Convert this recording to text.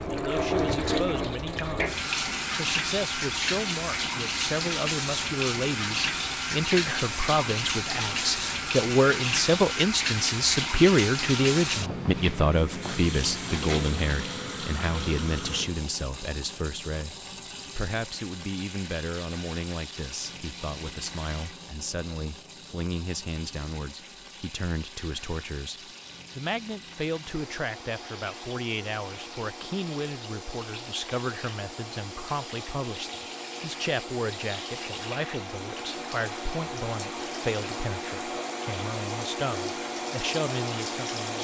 The issue is exposed many times. Her success was so marked that several other muscular ladies entered her province with acts that were in several instances superior to the original. You thought of Phoebus, the golden-haired, and how he had meant to shoot himself at his first ray. Perhaps it would be even better on a morning like this, he thought with a smile, and suddenly, flinging his hands downwards, he turned to his torturers. The magnet failed to attract after about 48 hours, for a keen-witted reporter discovered her methods and promptly published them. This chap wore a jacket that rifle bullets fired point-blank failed to penetrate, hammer and stone, as shown in the accompanying